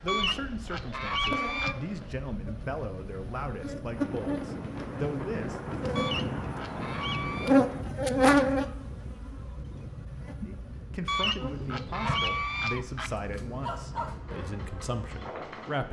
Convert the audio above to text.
Though in certain circumstances, these gentlemen bellow their loudest like bulls, though this... Confronted with the impossible, they subside at once. It's in consumption. Rapid.